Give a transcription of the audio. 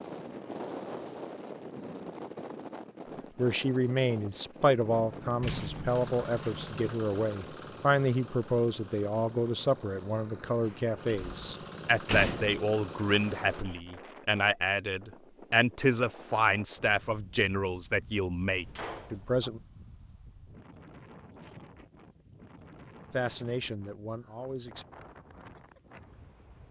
where she remained in spite of all Thomas's palpable efforts to get her away. Finally, he proposed that they all go to supper at one of the colored cafes. At that, they all grinned happily, and I added, "And 'tis a fine staff of generals that ye'll make." The present fascination that one always expects